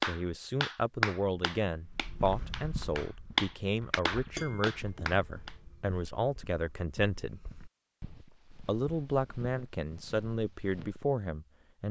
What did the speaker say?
so he was soon up in the world again, bought and sold, became a richer merchant than ever, and was altogether contented. A little black mankin suddenly appeared before him, and